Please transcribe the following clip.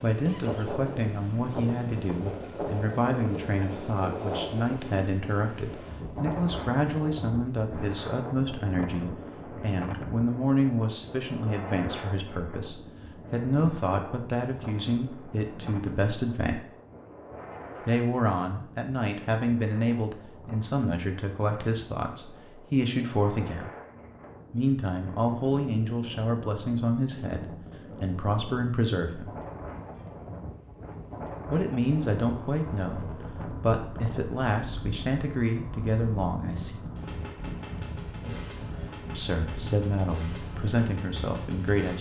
By dint of reflecting on what he had to do, and reviving the train of thought which night had interrupted, Nicholas gradually summoned up his utmost energy, and, when the morning was sufficiently advanced for his purpose, had no thought but that of using it to the best advantage. Day wore on. At night, having been enabled in some measure to collect his thoughts, he issued forth again. Meantime, all holy angels shower blessings on his head, and prosper and preserve him. What it means I don't quite know, but if it lasts, we shan't agree together long, I see. Sir, said Madeline, presenting herself in great agitation.